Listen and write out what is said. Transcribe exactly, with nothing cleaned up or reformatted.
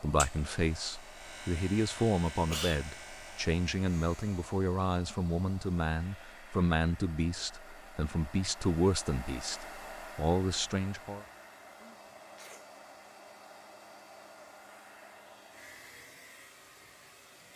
The blackened face, the hideous form upon the bed, changing and melting before your eyes from woman to man, from man to beast, and from beast to worse than beast. All this strange horror.